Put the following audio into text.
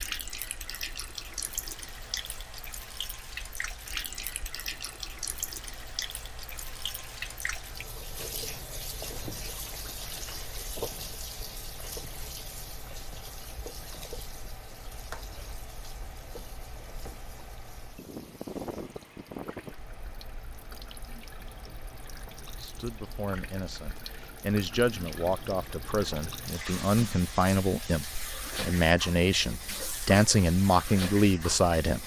Stood before him innocent, and his judgment walked off to prison with the unconfinable imp, imagination, dancing in mocking glee beside him.